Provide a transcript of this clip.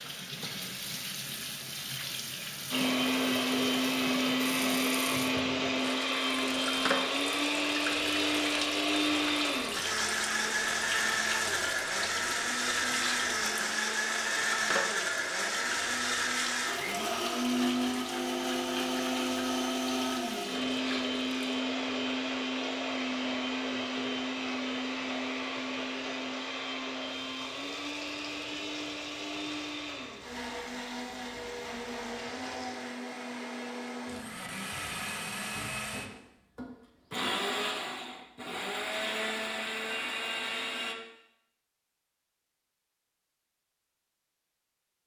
(no speech)